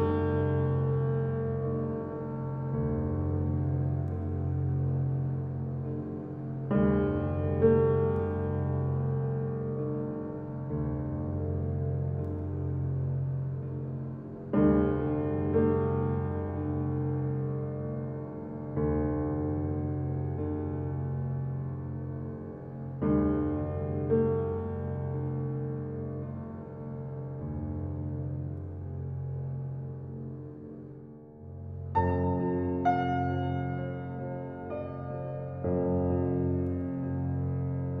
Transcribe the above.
(no speech)